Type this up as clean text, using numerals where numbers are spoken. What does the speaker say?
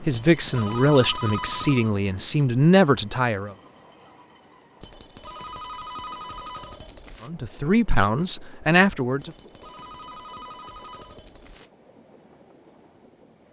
His vixen relished them exceedingly and seemed never to tire of. To 3 pounds, and afterward to